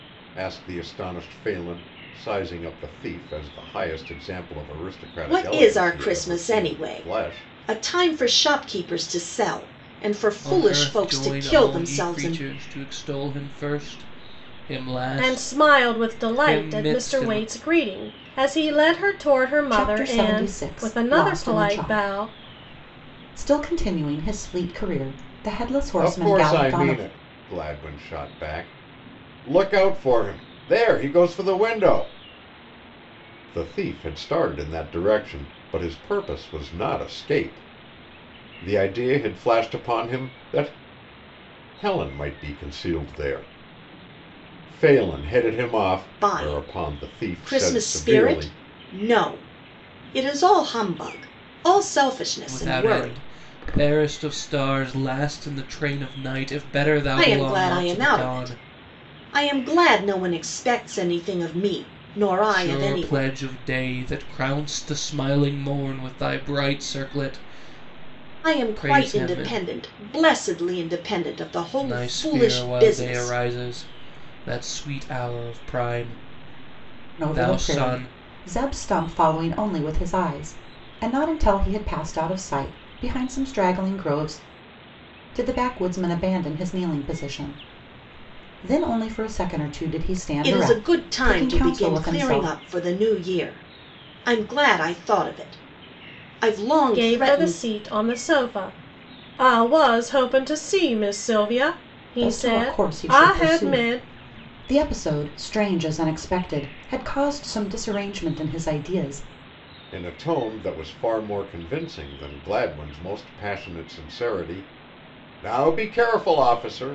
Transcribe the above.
asked the astonished Phelan, sizing up the thief as the highest example of aristocratic elegance. What is our Christmas anyway? A time for shopkeepers to sell, and for foolish folks to kill themselves and to extol him first, him last, and smiled with delight at Mr. Waite's greeting as he led her toward her mother and, with another polite bow, still continuing his fleet career, the Headless Horseman galloped on. Of course I mean it, Gladwin shot back. Look out for him. There, he goes for the window. The thief had started in that direction, but his purpose was not escape. The idea had flashed upon him that Helen might be concealed there. Phelan headed him off, whereupon the thief Christmas said severely, spirit? No. It is all humbug, all selfishness and worry. Fairest of stars, last in the train of night, if better thou belong. I am glad I am out of it. I am glad no one expects anything of me, nor I of anyone. Pledge of day that crown'st the smiling morn with thy bright circlet. I am quite independent, blessedly independent of the whole foolish business. Day arises, that sweet hour of prime. Thou son. Zeb stopped, following only with his eyes, and not until he had passed out of sight behind some straggling groves did the backwoodsman abandon his kneeling position. Then only for a second or two did he stand erect. It is a good time to begin clearing up for the new year. I'm glad I thought of it. I've long gave her the seat on the sofa. I was hoping to see Miss Sylvia, he said. I had meant. The episode, strange as unexpected, had caused some disarrangement in his ideas. In a tone that was far more convincing than Gladwin's most passionate sincerity, "Now be careful, officer.